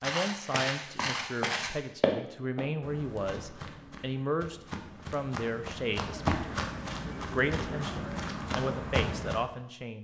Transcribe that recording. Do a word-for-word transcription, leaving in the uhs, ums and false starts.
I then signed to Mister Peggotty to remain where he was, and emerged from their shade to speak to her, with great attention, and with a face that often changed.